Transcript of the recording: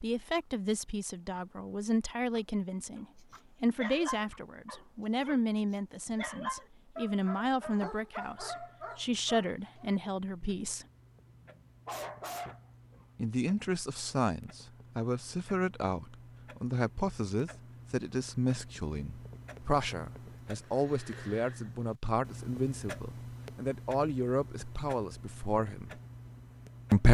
The effect of this piece of doggerel was entirely convincing, and for days afterwards, whenever Minnie meant The Simpsons, even a mile from the brick house, she shuddered and held her peace. In the interest of science, I will cipher it out on the hypothesis that it is masculine. Prussia has always declared that Bonaparte is invincible, and that all Europe is powerless before him.